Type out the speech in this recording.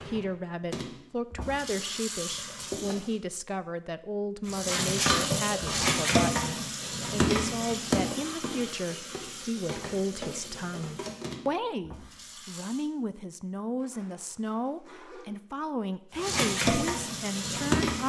Peter Rabbit looked rather sheepish when he discovered that Old Mother Nature hadn't forgotten, and resolved that in the future he would hold his tongue. Way! Running with his nose in the snow and following every twist and turn